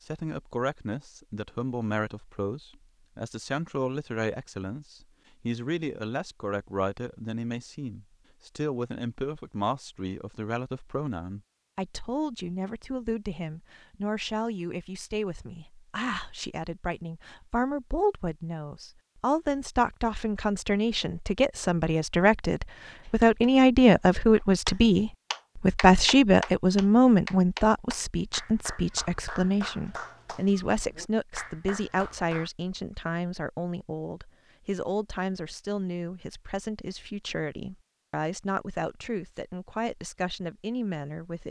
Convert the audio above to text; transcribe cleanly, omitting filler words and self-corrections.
setting up correctness, that humble merit of prose, as the central literary excellence, he is really a less correct writer than he may seem, still with an imperfect mastery of the relative pronoun. I told you never to allude to him, nor shall you if you stay with me. Ah, she added, brightening, Farmer Boldwood knows. All then stalked off in consternation to get somebody as directed, without any idea of who it was to be. With Bathsheba it was a moment when thought was speech and speech exclamation. In these Wessex nooks the busy outsider's ancient times are only old. His old times are still new, his present is futurity. Rise not without truth that in quiet discussion of any manner with